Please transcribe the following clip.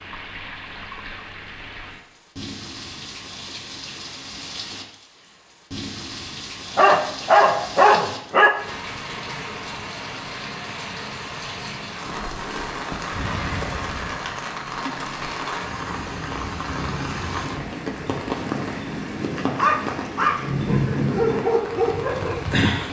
(no speech)